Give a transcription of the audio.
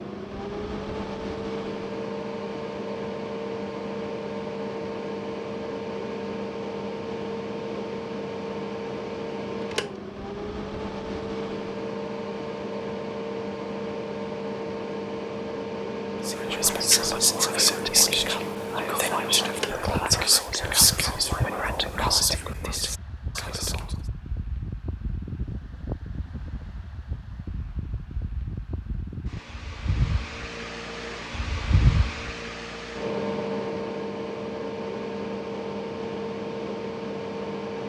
(no speech)